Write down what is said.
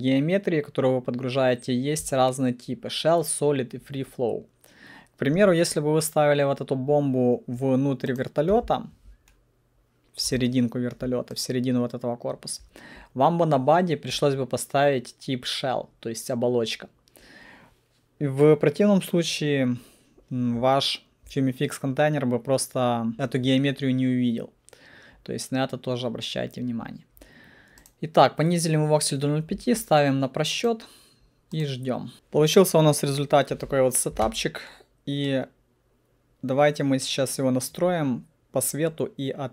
Геометрии, которую вы подгружаете, есть разные типы: Shell, Solid и Free Flow. К примеру, если бы вы ставили вот эту бомбу внутрь вертолета, в серединку вертолета, в середину вот этого корпуса, вам бы на баде пришлось бы поставить тип Shell, то есть оболочка. В противном случае ваш FumeFX контейнер бы просто эту геометрию не увидел. То есть на это тоже обращайте внимание. Итак, понизили мы воксель до 0.5, ставим на просчет и ждем. Получился у нас в результате такой вот сетапчик. И давайте мы сейчас его настроим по свету и от